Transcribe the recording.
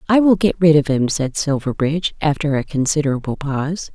"I will get rid of him," said Silverbridge, after a considerable pause.